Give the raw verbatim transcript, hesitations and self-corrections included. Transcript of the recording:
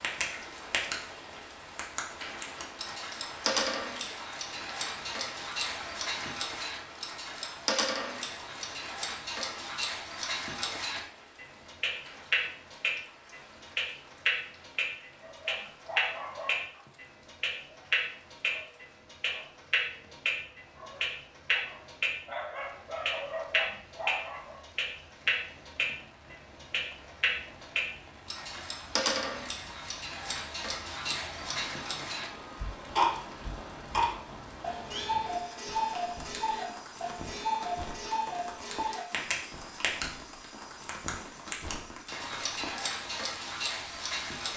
(no speech)